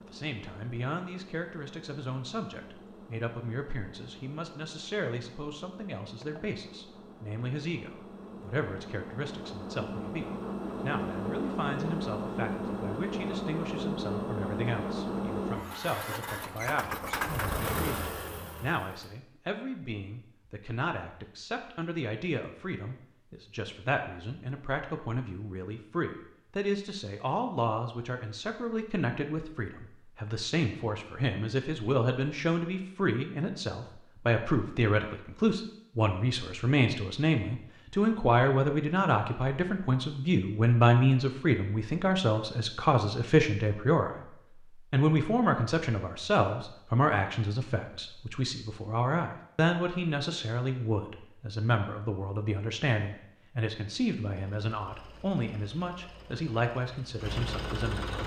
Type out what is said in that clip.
At the same time, beyond these characteristics of his own subject, made up of mere appearances, he must necessarily suppose something else as their basis, namely his ego, whatever its characteristics in itself may be. Now man really finds in himself a faculty by which he distinguishes himself from everything else, even from himself as affected by actions. Now, I say, every being that cannot act except under the idea of freedom is, just for that reason, in a practical point of view, really free. That is to say, all laws which are inseparably connected with freedom have the same force for him as if his will had been shown to be free in itself by a proof theoretically conclusive. One resource remains to us, namely, to inquire whether we do not occupy different points of view when by means of freedom we think ourselves as causes efficient a priori, and when we form our conception of ourselves from our actions as effects, which we see before our eyes. Then what he necessarily would, as a member of the world of the understanding, and is conceived by him as an ought only inasmuch as he likewise considers himself as a member